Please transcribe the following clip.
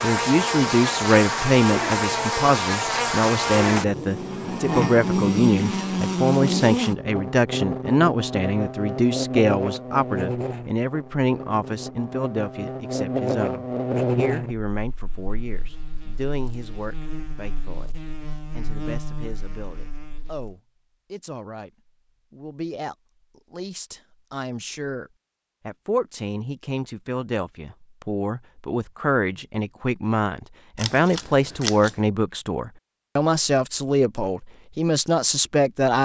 Reviews reduced the rate of payment of his compositor, notwithstanding that the Typographical Union had formally sanctioned a reduction, and notwithstanding that the reduced scale was operative in every printing office in Philadelphia except his own. Here he remained for 4 years, doing his work faithfully and to the best of his ability. "Oh, it's all right. We'll be at least, I am sure." At 14 he came to Philadelphia, poor, but with courage and a quick mind, and found a place to work in a bookstore. "I tell myself to Leopold, he must not suspect that